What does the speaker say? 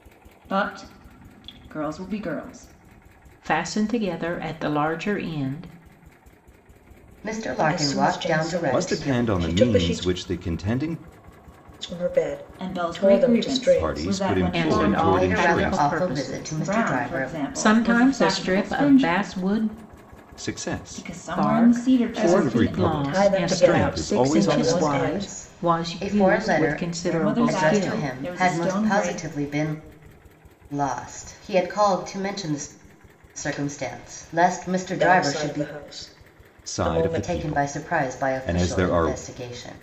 But girls will be girls. Fastened together at the larger end. Mr. Larkin walked down the road. Must depend on the means which the contending from her bed and Belle's great grievance parties could employ toward ensuring visit to Mr. Driver. Sometimes a strip of basswood success. Because somewhere in the cedar tree long and strap 6 inches wide was used with considerable skill. To him had most positively been lost. He had called to mention this circumstance, lest Mr. Driver should be taken by surprise by official investigation.